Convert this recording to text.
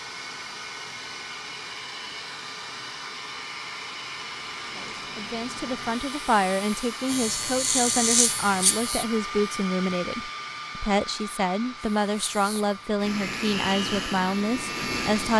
Advanced to the front of the fire and taking his coattails under his arm, looked at his boots and ruminated. "Pet," she said, the mother strong love filling her keen eyes with mildness, as